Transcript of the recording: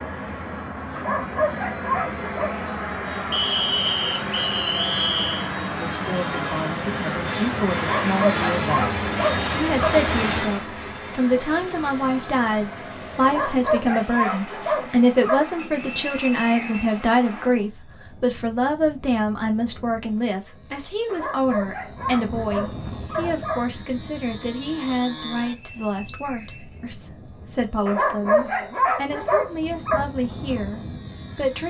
Switch filled the bond with the cupboard, drew forth a small deal box. You have said to yourself, from the time that my wife died, life has become a burden, and if it wasn't for the children I would have died of grief, but for love of them I must work and live. As he was older and a boy, he of course considered that he had the right to the last word, said Polly slowly, and it certainly is lovely here, but